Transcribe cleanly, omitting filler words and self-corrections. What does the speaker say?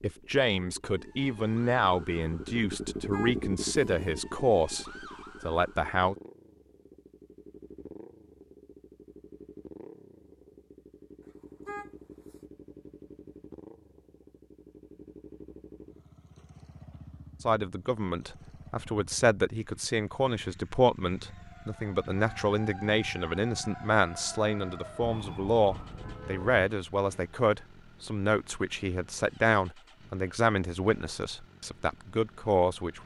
If James could even now be induced to reconsider his course, to let the house... side of the government afterwards said that he could see in Cornish's deportment nothing but the natural indignation of an innocent man slain under the forms of law. They read, as well as they could, some notes which he had set down, and examined his witnesses of that good cause which